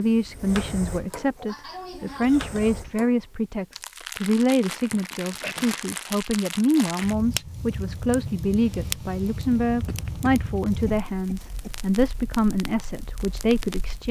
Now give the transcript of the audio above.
these conditions were accepted, the French raised various pretexts to delay the signature of the treaty, hoping that meanwhile Mons, which was closely beleaguered by Luxembourg, might fall into their hands, and thus become an asset which they could exchange